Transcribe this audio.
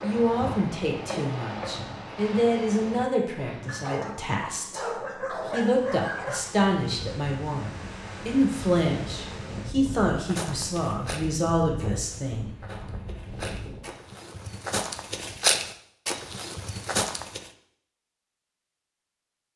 You often take too much, and that is another practice I detest. He looked up, astonished at my warning. In a flash, he thought he foresaw the result of this thing.